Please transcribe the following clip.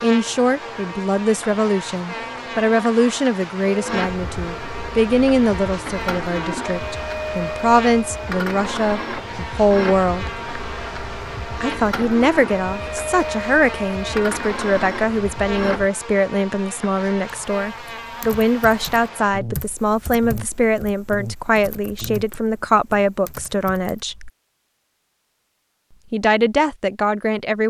In short, a bloodless revolution, but a revolution of the greatest magnitude, beginning in the little circle of our district, then province, then Russia, the whole world. I thought he'd never get off. Such a hurricane, she whispered to Rebecca, who was bending over a spirit lamp in the small room next door. The wind rushed outside, but the small flame of the spirit lamp burnt quietly, shaded from the cot by a book stood on edge. He died a death that God grant everyone